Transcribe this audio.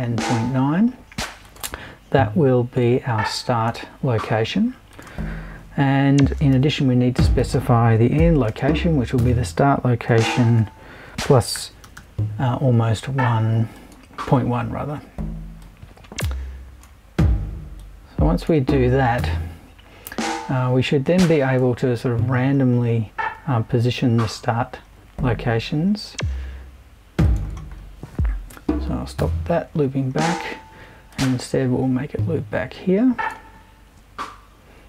10.9. That will be our start location. And in addition, we need to specify the end location, which will be the start location plus almost 1.1 rather. So once we do that, we should then be able to sort of randomly position the start locations. So I'll stop that looping back, and instead we'll make it loop back here.